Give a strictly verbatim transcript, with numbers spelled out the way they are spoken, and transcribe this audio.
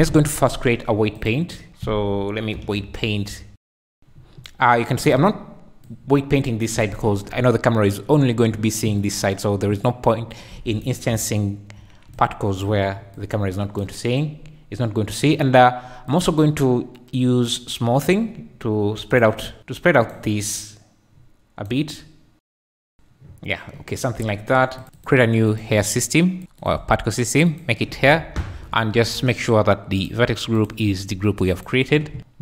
It's going to first create a weight paint. So let me weight paint. Uh, you can see I'm not weight painting this side because I know the camera is only going to be seeing this side. So there is no point in instancing particles where the camera is not going to see. It's not going to see. And uh, I'm also going to use smoothing to spread out to spread out this a bit. Yeah, okay, something like that. Create a new hair system or particle system, make it hair, and just make sure that the vertex group is the group we have created.